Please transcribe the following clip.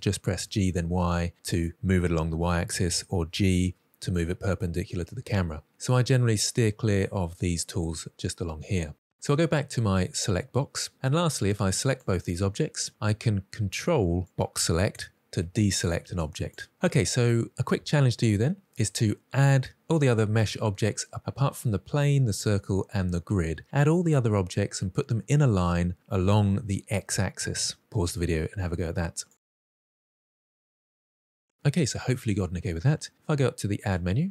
just press G then Y to move it along the Y-axis, or G to move it perpendicular to the camera. So I generally steer clear of these tools just along here. So I'll go back to my select box. And lastly, if I select both these objects, I can control box select to deselect an object. Okay, so a quick challenge to you then is to add all the other mesh objects apart from the plane, the circle, and the grid. Add all the other objects and put them in a line along the X-axis. Pause the video and have a go at that. Okay, so hopefully you got an okay with that. If I go up to the Add menu,